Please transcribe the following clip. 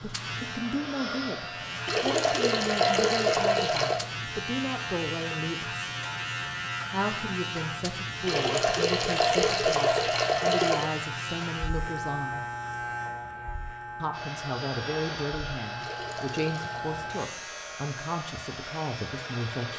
It can do no good. Let us remain here and be very proud of you, but do not go away and leave us. How could he have been such a fool as to undertake such a task under the eyes of so many lookers on?" Hopkins held out a very dirty hand, which Eames of course took, unconscious of the cause of this new affection.